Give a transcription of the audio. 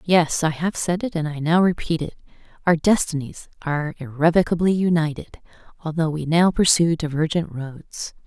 Yes, I have said it, and I now repeat it. Our destinies are irrevocably united, although we now pursue divergent roads.